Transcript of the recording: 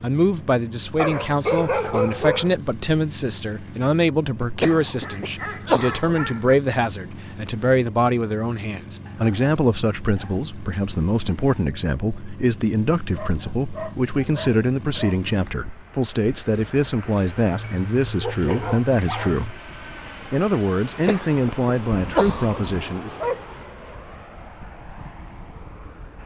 Unmoved by the dissuading counsel of an affectionate but timid sister, and unable to procure assistance, she determined to brave the hazard, and to bury the body with her own hands. An example of such principles, perhaps the most important example, is the inductive principle, which we considered in the preceding chapter. It states that if this implies that, and this is true, then that is true. In other words, anything implied by a true proposition is